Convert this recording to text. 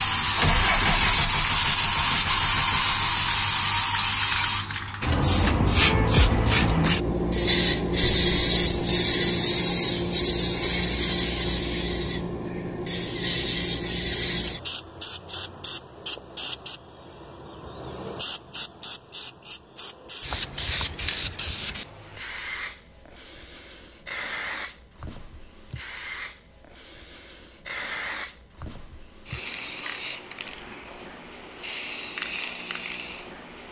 (no speech)